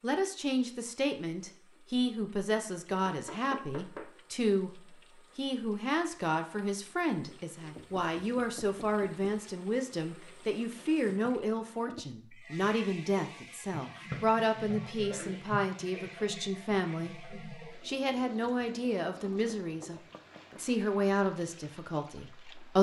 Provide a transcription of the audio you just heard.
Let us change the statement, "He who possesses God is happy," to "He who has God for his friend is happy." Why, you are so far advanced in wisdom that you fear no ill fortune, not even death itself. Brought up in the peace and piety of a Christian family, she had had no idea of the miseries of see her way out of this difficulty.